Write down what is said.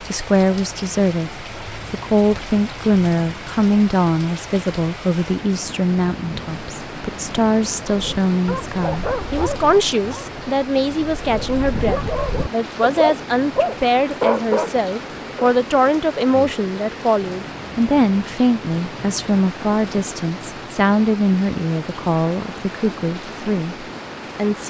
The square was deserted. The cold, faint glimmer of coming dawn was visible over the eastern mountain tops, but stars still shone in the sky. He was conscious that Maisie was catching her breath, but was as unprepared as herself for the torrent of emotion that followed. And then, faintly, as from a far distance, sounded in her ear the call of the cuckoo 3. And